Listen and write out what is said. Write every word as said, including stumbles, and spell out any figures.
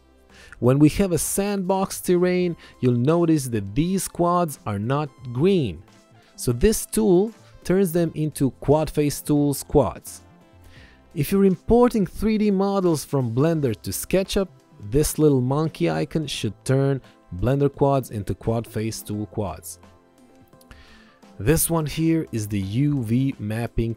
When we have a sandbox terrain, you'll notice that these quads are not green. So this tool turns them into QuadFace Tools quads. If you're importing three D models from Blender to SketchUp, this little monkey icon should turn Blender quads into QuadFace Tool quads. This one here is the U V mapping